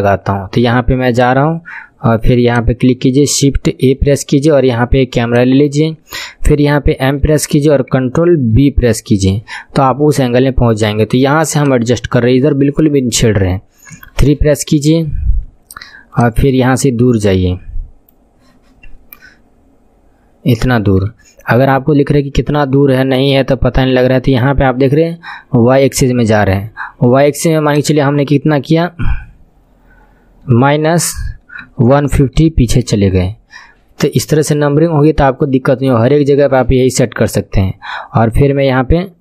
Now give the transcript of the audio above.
लगाता हूँ। तो यहाँ पे मैं जा रहा हूँ और फिर यहाँ पे क्लिक कीजिए, शिफ्ट ए प्रेस कीजिए और यहाँ पे कैमरा ले लीजिए, फिर यहाँ पे एम प्रेस कीजिए और कंट्रोल बी प्रेस कीजिए, तो आप उस एंगल में पहुँच जाएंगे। तो यहाँ से हम एडजस्ट कर रहे हैं, इधर बिल्कुल भी नहीं छेड़ रहे हैं। 3 प्रेस कीजिए और फिर यहाँ से दूर जाइए, इतना दूर। अगर आपको लिख रहा है कि कितना दूर है, नहीं है तो पता नहीं लग रहा है, तो यहाँ पे आप देख रहे हैं वाई एक्सिस में जा रहे हैं। वाई एक्सिस में मान के चलिए हमने कितना किया, -150 पीछे चले गए। तो इस तरह से नंबरिंग होगी तो आपको दिक्कत नहीं हो, हर एक जगह पर आप यही सेट कर सकते हैं। और फिर मैं यहाँ पे